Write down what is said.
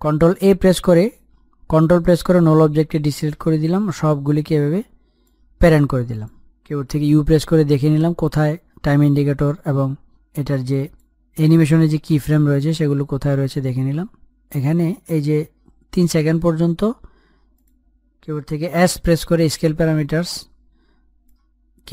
Control press করে নল অবজেক্টে deselect করে দিলাম, সবগুলিকে এভাবে প্যারেন্ট করে দিলাম। কিবোর্ড থেকে ইউ প্রেস করে দেখে নিলাম কোথায় টাইম ইন্ডিকেটর এবং এটার যে অ্যানিমেশনের যে কি ফ্রেম রয়েছে সেগুলো কোথায় রয়েছে দেখে নিলাম। এখানে এই যে 3 সেকেন্ড পর্যন্ত কিবোর্ড থেকে এস প্রেস করে স্কেল প্যারামিটারস